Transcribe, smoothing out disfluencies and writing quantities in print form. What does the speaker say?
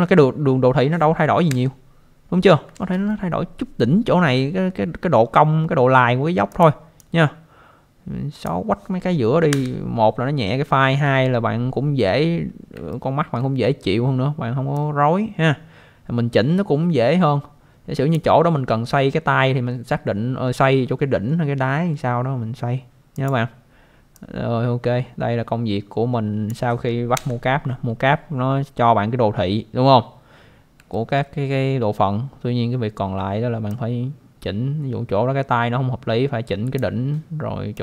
cái đường đồ thị nó đâu thay đổi gì nhiều, đúng chưa? Có thể nó thay đổi chút đỉnh chỗ này, cái độ cong, cái độ lài của cái dốc thôi nha. Xóa quách mấy cái giữa đi, một là nó nhẹ cái file, hai là bạn cũng dễ, con mắt bạn cũng dễ chịu hơn nữa, bạn không có rối ha. Mình chỉnh nó cũng dễ hơn. Giả sử như chỗ đó mình cần xoay cái tay thì mình xác định xoay chỗ cái đỉnh hay cái đáy sao đó mình xoay nha các bạn. Rồi ok, đây là công việc của mình sau khi bắt mocap nè. Mocap nó cho bạn cái đồ thị đúng không, của các cái độ phận. Tuy nhiên cái việc còn lại đó là bạn phải chỉnh, ví dụ chỗ đó cái tay nó không hợp lý, phải chỉnh cái đỉnh rồi